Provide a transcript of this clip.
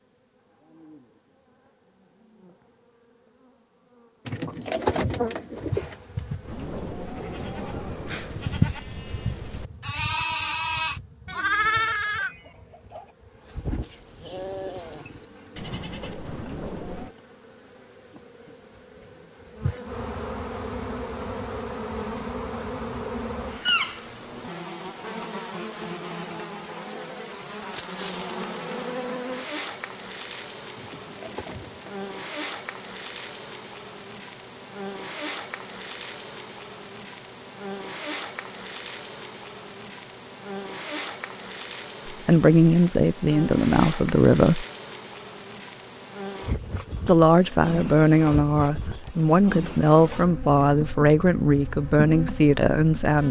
And bringing him safely into the mouth of the river. It's a large fire burning on the hearth, and one could smell from far the fragrant reek of burning cedar and sandalwood.